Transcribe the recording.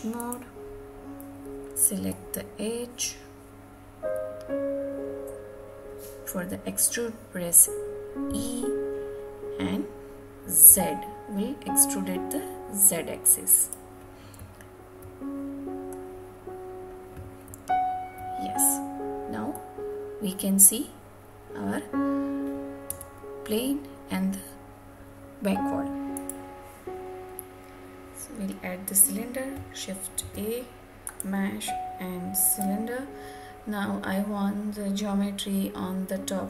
mode, select the edge. For the extrude, press E and Z will extrude at the Z axis. Yes, now we can see our plane and the back wall. So we'll add the cylinder, shift A, mesh and cylinder. Now I want the geometry on the top